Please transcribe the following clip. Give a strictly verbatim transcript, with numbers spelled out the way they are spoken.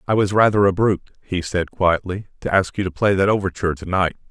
"I was rather a brute," he said quietly, "to ask you to play that overture tonight.